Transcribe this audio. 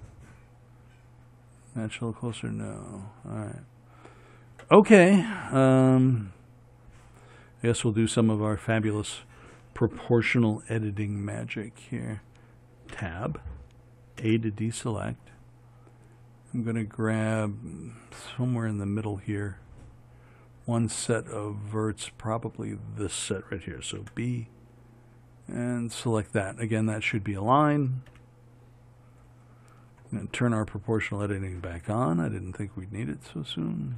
Match a little closer? No. Alright. Okay. I guess we'll do some of our fabulous proportional editing magic here. Tab. A to deselect. I'm going to grab somewhere in the middle here one set of verts, probably this set right here. So B, and select that. Again, that should be a line. I'm going to turn our proportional editing back on. I didn't think we'd need it so soon.